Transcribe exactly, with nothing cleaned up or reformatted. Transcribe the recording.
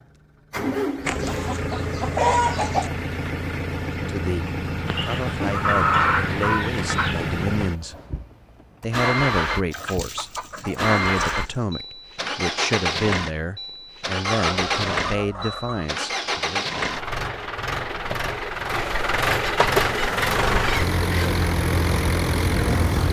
Today, Adolf Hitler lay waste like the Indians. They had another great force, the Army of the Potomac, which should have been there, and then they could have paid defiance.